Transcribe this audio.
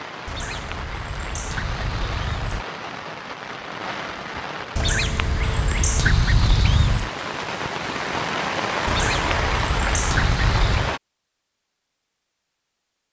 (no speech)